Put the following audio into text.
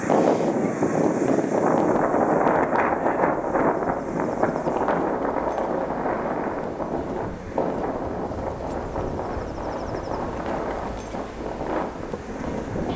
(no speech)